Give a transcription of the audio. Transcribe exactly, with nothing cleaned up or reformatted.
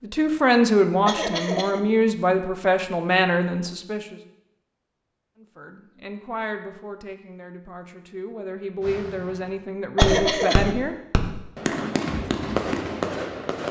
The two friends who had watched him, more amused by the professional manner than suspicious, inquired before taking their departure, too, whether he believed there was anything that really looked bad here.